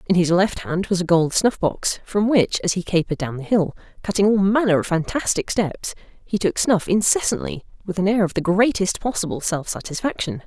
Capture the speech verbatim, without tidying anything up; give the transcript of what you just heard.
In his left hand was a gold snuff-box, from which, as he capered down the hill, cutting all manner of fantastic steps, he took snuff incessantly, with an air of the greatest possible self-satisfaction.